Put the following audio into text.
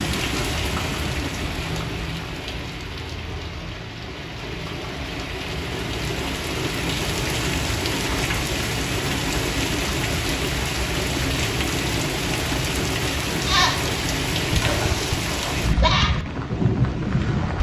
(no speech)